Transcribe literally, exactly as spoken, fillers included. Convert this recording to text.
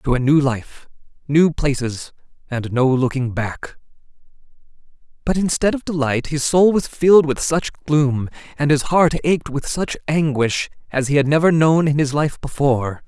to a new life, new places, and no looking back. But instead of delight, his soul was filled with such gloom, and his heart ached with such anguish as he had never known in his life before.